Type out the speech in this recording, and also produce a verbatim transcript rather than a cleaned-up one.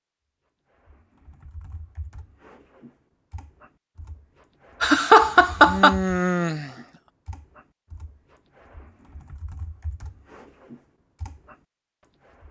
Mm.